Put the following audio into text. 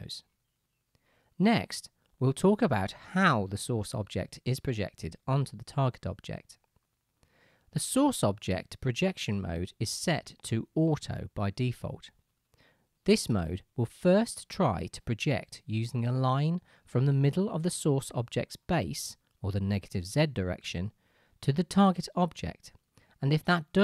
Next, we'll talk about how the source object is projected onto the target object. The source object projection mode is set to auto by default. This mode will first try to project using a line from the middle of the source object's base, or the -z direction, to the target object, and if that